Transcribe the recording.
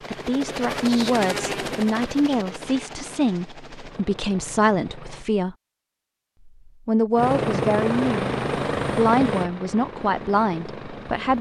At these threatening words, the nightingale ceased to sing and became silent with fear. When the world was very new, Blindworm was not quite blind, but had